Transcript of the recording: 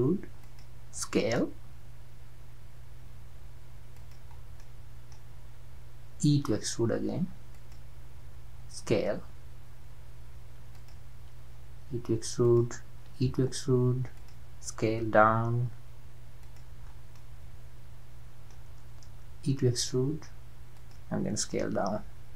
scale E to extrude again, scale E to extrude, scale down, E to extrude, and then scale down.